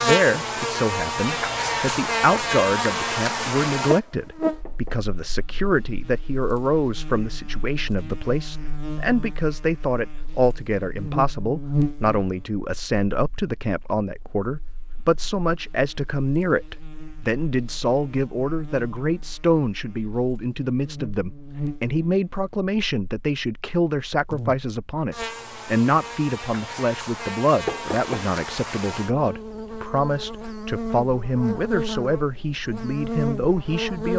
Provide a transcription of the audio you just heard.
There, it so happened that the outguards of the camp were neglected, because of the security that here arose from the situation of the place, and because they thought it altogether impossible, not only to ascend up to the camp on that quarter, but so much as to come near it. Then did Saul give order that a great stone should be rolled into the midst of them, and he made proclamation that they should kill their sacrifices upon it, and not feed upon the flesh with the blood, for that was not acceptable to God, promised to follow him whithersoever he should lead him, though he should be